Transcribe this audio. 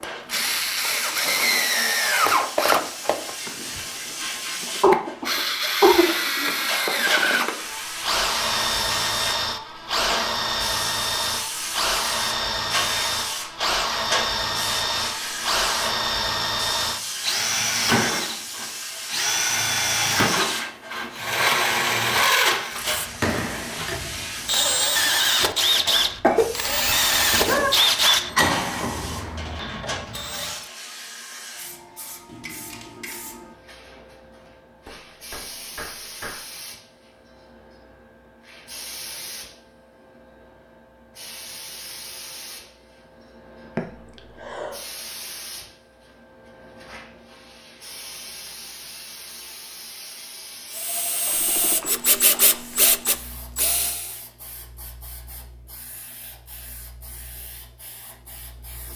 (no speech)